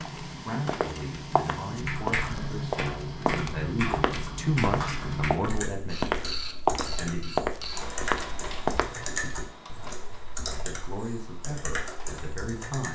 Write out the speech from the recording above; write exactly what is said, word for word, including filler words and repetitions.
Rapidly, the divine portion of her soul diluted too much from the mortal admixture, and the, the glorious of ever is the very time